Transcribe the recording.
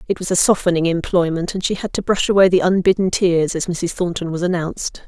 It was a softening employment, and she had to brush away the unbidden tears as Mrs. Thornton was announced.